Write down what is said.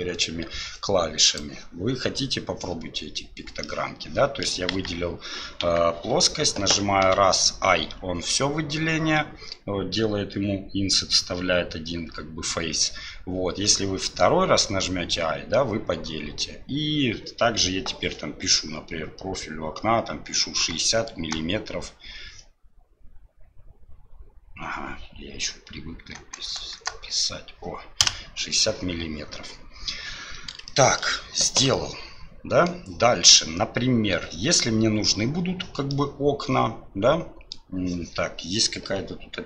горячими клавишами. Вы хотите, попробуйте эти пиктограммки, да, то есть я выделил плоскость, нажимаю раз I, он все выделение делает, ему инсет вставляет один как бы фейс. Вот, если вы второй раз нажмете I, да, вы поделите. И также я теперь там пишу, например, профиль у окна, там пишу 60 миллиметров. Ага, я еще привык писать. О, 60 миллиметров. Так, сделал. Да? Дальше, например, если мне нужны будут как бы окна, да, так, есть какая-то тут